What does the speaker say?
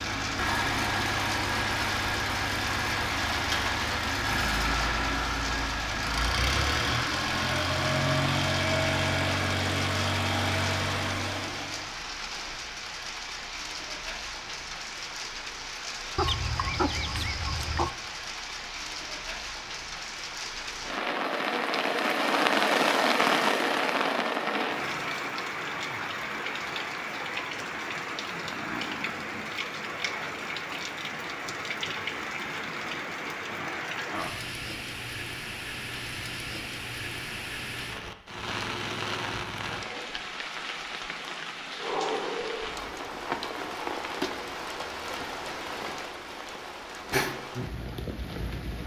(no speech)